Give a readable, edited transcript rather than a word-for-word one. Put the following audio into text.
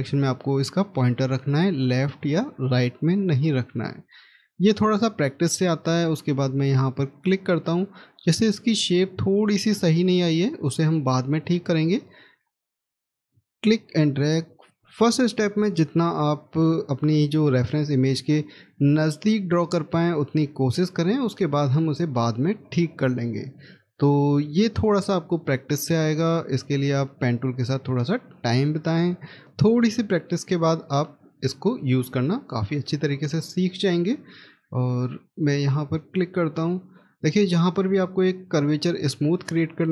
Section में आपको इसका पॉइंटर रखना है, लेफ़्ट या राइट में नहीं रखना है। ये थोड़ा सा प्रैक्टिस से आता है। उसके बाद मैं यहाँ पर क्लिक करता हूँ। जैसे इसकी शेप थोड़ी सी सही नहीं आई है, उसे हम बाद में ठीक करेंगे। Click and drag. First step में जितना आप अपनी जो रेफरेंस इमेज के नज़दीक ड्रॉ कर पाएँ उतनी कोशिश करें, उसके बाद हम उसे बाद में ठीक कर लेंगे। तो ये थोड़ा सा आपको प्रैक्टिस से आएगा। इसके लिए आप पेन टूल के साथ थोड़ा सा टाइम बिताएं। थोड़ी सी प्रैक्टिस के बाद आप इसको यूज़ करना काफ़ी अच्छी तरीके से सीख जाएंगे। और मैं यहाँ पर क्लिक करता हूँ। देखिए जहाँ पर भी आपको एक कर्वेचर स्मूथ क्रिएट करना